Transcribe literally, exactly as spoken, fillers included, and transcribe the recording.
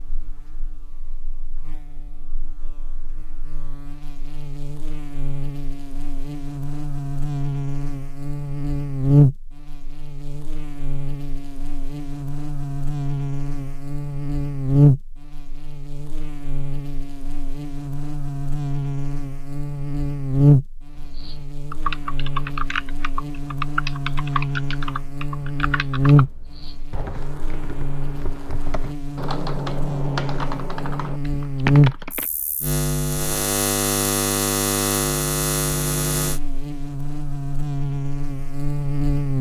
(no speech)